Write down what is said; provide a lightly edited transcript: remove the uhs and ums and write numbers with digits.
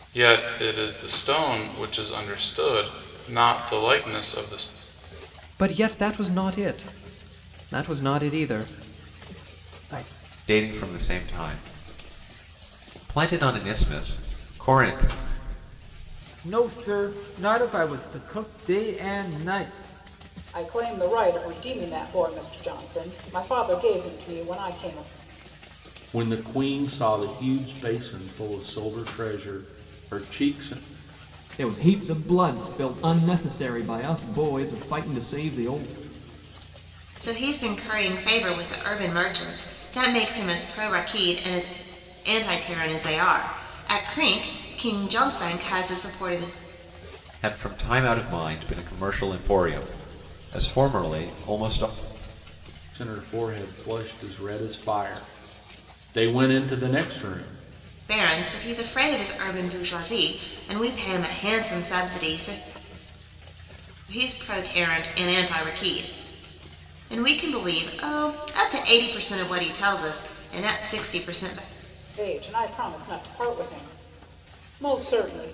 Yet it is the stone which is understood, not the likeness of the stone. But yet that was not it. That was not it either. Dating from the same time. Planted on an isthmus, Corinth. No, sir, not if I was to cook day and night. I claim the right of redeeming that boy, Mr. Johnson. My father gave him to me when I came up. When the queen saw the huge basin full of silver treasure, her cheeks... There was heaps of blood spilled unnecessary by us boys of fighting to save the old. So he's been currying favor with the urban merchants. That makes him as pro-Rakid and as anti-Terran as they are. At Krink, King Jungfang has the support of his... Had from time out of mind been a commercial emporium, as formerly almost all... And her forehead flushed as red as fire. They went into the next room. Barons, but he's afraid of his urban bourgeoisie, and we pay him a handsome subsidy, so he's pro-Terran and anti-Rakid. And we can believe, up to 80% of what he tells us, and that's 60% age, and I promise not to part with him. Most certainly,